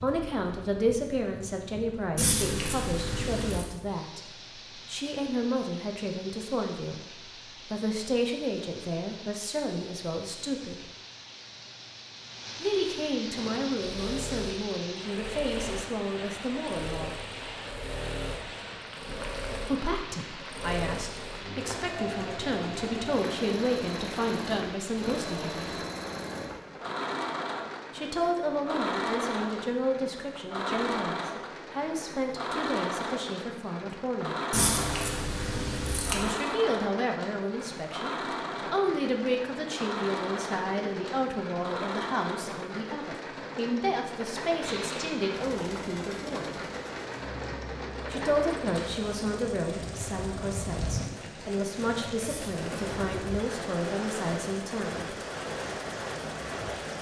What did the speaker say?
on account of the disappearance of Jenny Price being published shortly after that. She and her mother had driven to Thornville, but the station agent there was surly as well as stupid. Lily came to my room on Sunday morning with her face as long as the molar log. "Who packed it?" I asked, expecting from her tone to be told she had wakened to find it done by some ghostly figure. She told of a woman answering the general description of Jenny Price, having spent 2 days at the Schaefer farm at Horner. It was revealed, however, on inspection, only the brick of the chimney on one side and the outer wall of the house on the other. In depth, the space extended only through the floor. She told the clerk she was on the road selling corsets, and was much disappointed to find no store domiciles in town.